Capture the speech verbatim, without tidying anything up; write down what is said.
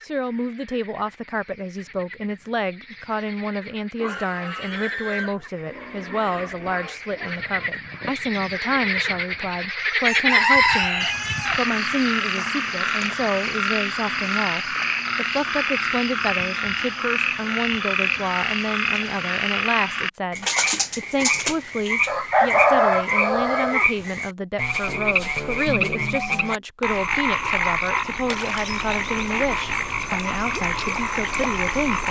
Cyril moved the table off the carpet as he spoke, and its leg caught in one of Anthea's darns and ripped away most of it, as well as a large slit in the carpet. "I sing all the time," Michelle replied, "for I cannot help singing. But my singing is a secret, and so is very soft and low." The fluff bucket's splendid feathers and slid first on one gilded claw and then on the other, and at last it said. It sank swiftly yet steadily and landed on the pavement of the Deptford road. "But really, it's just as much good old Phoenix," said Robert. "Suppose it hadn't thought of getting the wish." "On the outside she'd be so pretty within," said